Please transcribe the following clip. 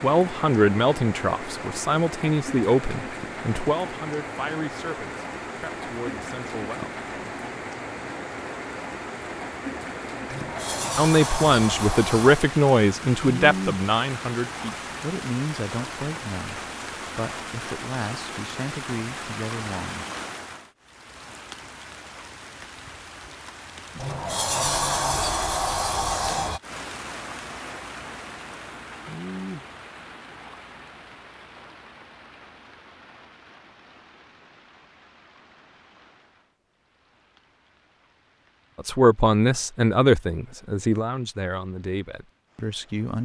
1,200 melting troughs were simultaneously opened, and 1,200 fiery serpents crept toward the central well. Down they plunged with a terrific noise into a depth of 900 feet. What it means I don't quite know, but if it lasts, we shan't agree together long. Thoughts were upon this and other things as he lounged there on the daybed. Rescue